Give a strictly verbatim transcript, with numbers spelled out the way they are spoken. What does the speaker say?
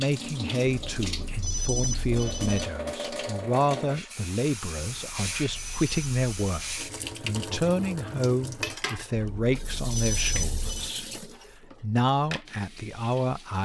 making hay too in Thornfield Meadows, or rather the labourers are just quitting their work and returning home with their rakes on their shoulders. Now at the hour I